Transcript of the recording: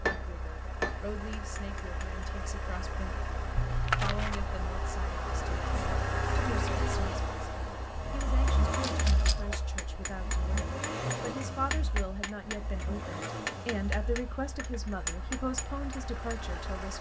Road leaves Snake River and takes across Plymouth, following up the north side of the state. He was anxious to attend Christ Church without delay, but his father's will had not yet been opened, and at the request of his mother, he postponed his departure till this